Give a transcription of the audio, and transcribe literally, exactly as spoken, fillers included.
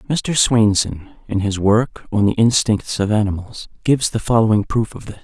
Mister Swainson, in his work on the instincts of animals, gives the following proof of this.